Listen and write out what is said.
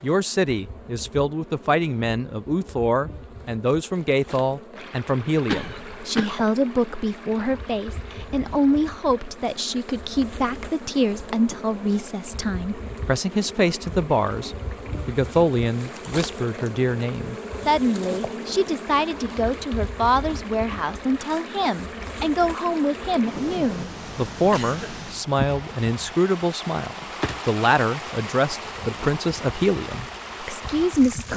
Your city is filled with the fighting men of Uthor, and those from Gathol, and from Helium." She held a book before her face, and only hoped that she could keep back the tears until recess time. Pressing his face to the bars, the Gatholian whispered her dear name. Suddenly, she decided to go to her father's warehouse and tell him, and go home with him at noon. The former smiled an inscrutable smile. The latter addressed the Princess of Helium. "Excuse Mrs.